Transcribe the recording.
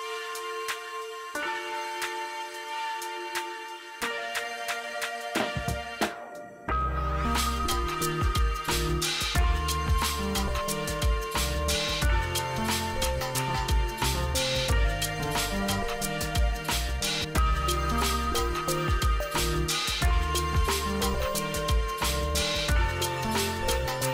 (no speech)